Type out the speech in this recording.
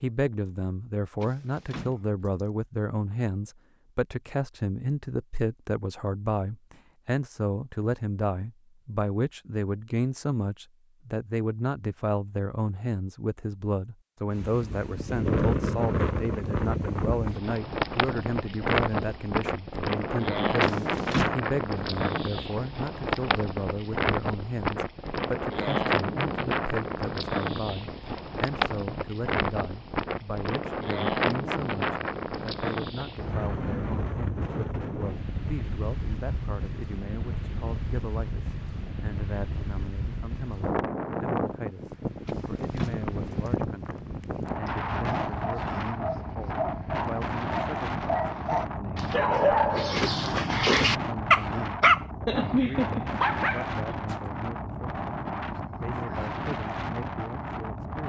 He begged of them, therefore, not to kill their brother with their own hands, but to cast him into the pit that was hard by, and so to let him die; by which they would gain so much, that they would not defile their own hands with his blood. So when those that were sent told Saul that David had not been well in the night, he ordered him to be brought in that condition, for they intended to kill him. He begged of them, therefore, not to kill their brother with their own hands, but to cast him into the pit that was hard by, and so to let him die; by which they would gain so much, that they would not defile their own hands with his blood. These dwelt in that part of Idumea which is called Gebalitis, and that denominated from Amalekitis, for Idumea was a large country, and did then preserve the name of the whole, while in several parts kept the name of and the reason, but that when they made the fortune, they thereby could make the actual experience